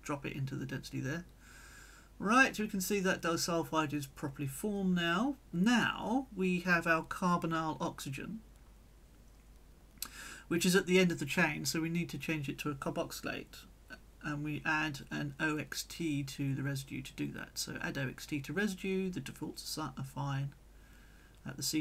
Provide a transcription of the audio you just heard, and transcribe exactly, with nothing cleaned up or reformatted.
drop it into the density there. Right, we can see that disulfide is properly formed now. Now we have our carbonyl oxygen, which is at the end of the chain, so we need to change it to a carboxylate, and we add an O X T to the residue to do that. So add O X T to residue, the defaults are fine. At the C